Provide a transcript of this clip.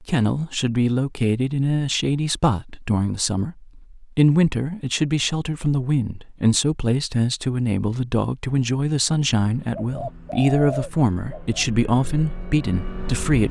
Kennel should be located in a shady spot during the summer. In winter, it should be sheltered from the wind and so placed as to enable the dog to enjoy the sunshine at will. Either of the former, it should be often beaten to free it